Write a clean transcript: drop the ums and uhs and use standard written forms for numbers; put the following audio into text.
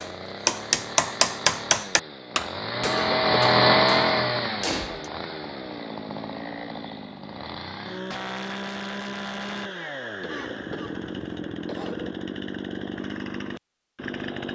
(no speech)